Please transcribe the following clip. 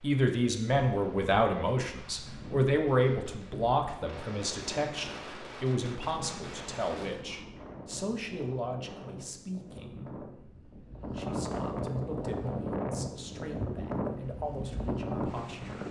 Either these men were without emotions, or they were able to block them from his detection. It was impossible to tell which. Sociologically speaking, she stopped and looked at Williams straight back and almost rigid posture.